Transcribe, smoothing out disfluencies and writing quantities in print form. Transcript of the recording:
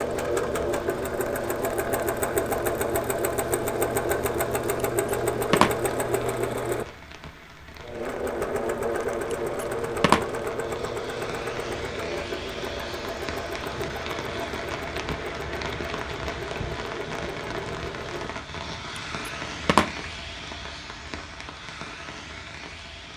(no speech)